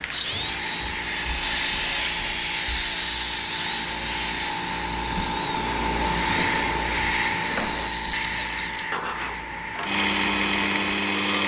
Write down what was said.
(no speech)